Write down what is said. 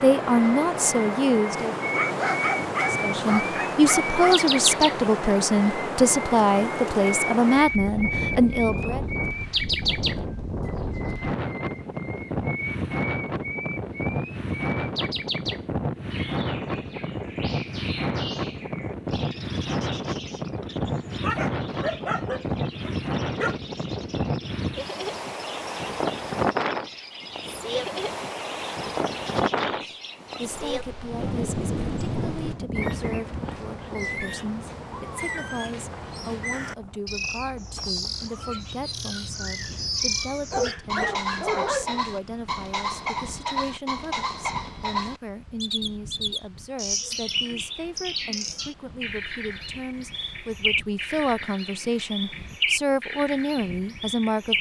They are not so used in discussion. You suppose a respectable person to supply the place of a madman, an ill-bred. This delicate politeness is particularly to be observed toward old persons. It signifies a want of due regard to, and a forgetfulness of, the delicate attentions which seem to identify us with the situation of others. One never ingeniously observes that these favorite and frequently repeated terms with which we fill our conversation serve ordinarily as a mark of